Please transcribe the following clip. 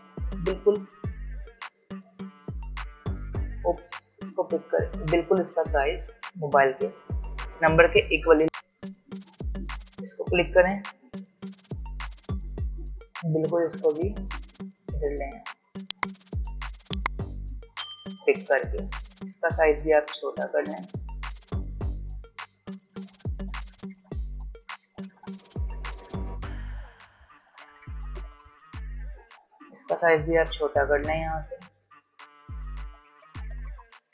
बिल्कुल इसको पिक कर, बिल्कुल इसका साइज मोबाइल के नंबर के इक्वली, इसको क्लिक करें, बिल्कुल इसको भी इधर लें पिक करके, इसका साइज भी आप छोटा कर लें। इसका साइज भी आप छोटा कर लें यहाँ से।